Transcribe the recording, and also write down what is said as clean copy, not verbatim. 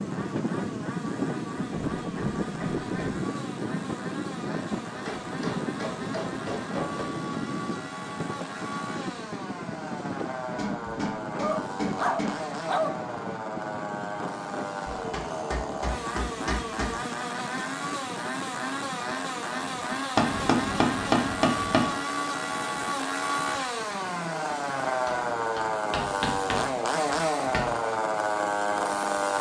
(no speech)